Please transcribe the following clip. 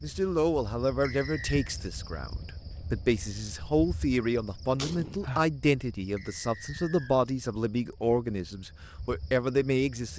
Mr. Lowell, however, never takes this ground, but bases his whole theory on the fundamental identity of the substance of the bodies of living organisms wherever they may exist